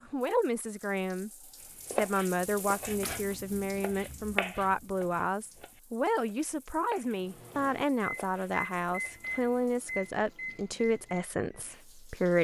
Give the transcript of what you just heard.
"Well, Mrs. Graham," said my mother, wiping the tears of merriment from her bright blue eyes. "Well, you surprise me." Inside and outside of that house, cleanliness goes up into its essence, purity.